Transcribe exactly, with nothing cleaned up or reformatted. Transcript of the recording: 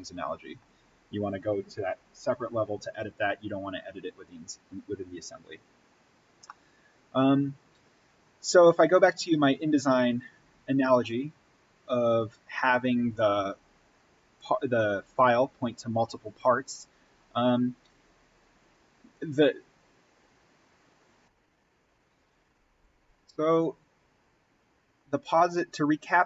analogy. You want to go to that separate level to edit that. You don't want to edit it within, within the assembly. Um, so if I go back to my InDesign analogy of having the, the file point to multiple parts, um, the so the posit, to recap